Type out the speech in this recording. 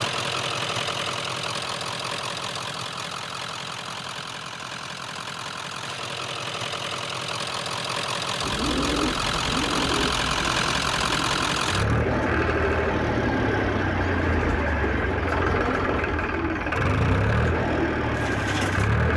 (no speech)